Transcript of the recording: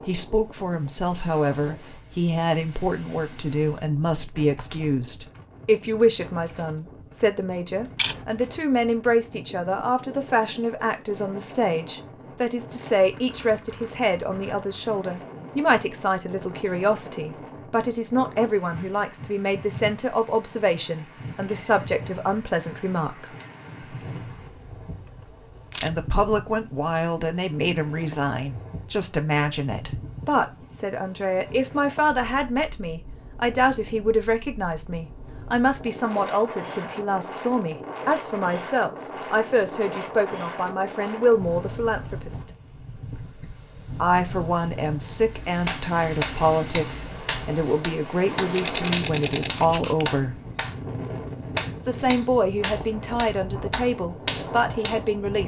He spoke for himself, however. He had important work to do and must be excused. "If you wish it, my son," said the Major, and the two men embraced each other after the fashion of actors on the stage. That is to say, each rested his head on the other's shoulder. You might excite a little curiosity, but it is not everyone who likes to be made the centre of observation and the subject of unpleasant remark. And the public went wild, and they made him resign. Just imagine it. "But," said Andrea, "if my father had met me, I doubt if he would have recognized me. I must be somewhat altered since he last saw me. As for myself, I first heard you spoken of by my friend Wilmore, the philanthropist." "I, for one, am sick and tired of politics, and it will be a great relief to me when it is all over." The same boy who had been tied under the table, but he had been released